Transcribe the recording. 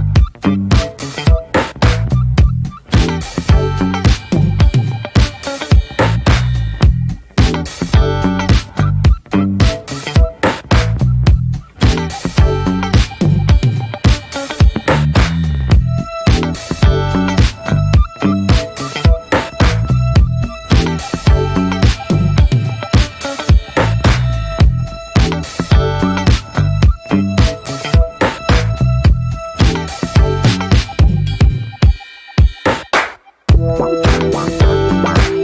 (no speech)